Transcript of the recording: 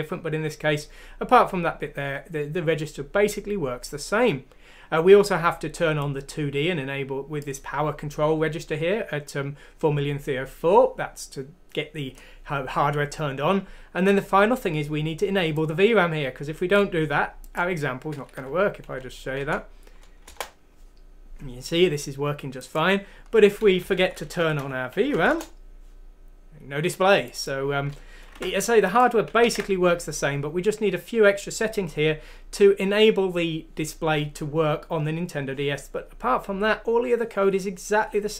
different, but in this case, apart from that bit there, the register basically works the same. We also have to turn on the 2D and enable with this power control register here at 40304. That's to get the hardware turned on. And then the final thing is we need to enable the VRAM here, because if we don't do that, our example is not going to work. If I just show you that, you can see this is working just fine. But if we forget to turn on our VRAM, no display. So I say the hardware basically works the same, but we just need a few extra settings here to enable the display to work on the Nintendo DS. But apart from that, all the other code is exactly the